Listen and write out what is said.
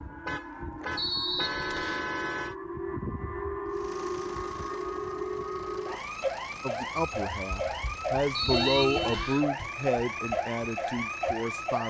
of the upper half has below a bruised head and attitude corresponding